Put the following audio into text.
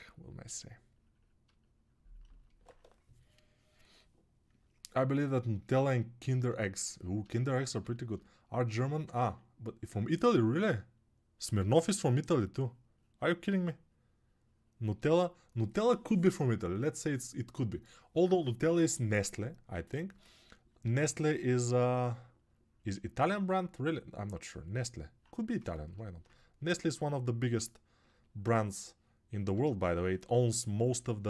will Messi. I believe that Nutella and Kinder Eggs, Kinder Eggs are pretty good, are German. But from Italy, really? Smirnoff is from Italy too. Are you kidding me? Nutella could be from Italy. Let's say it could be. Although Nutella is Nestle, I think. Nestle is Italian brand, really? I'm not sure. Nestle could be Italian. Why not? Nestle is one of the biggest brands in the world, by the way. It owns most of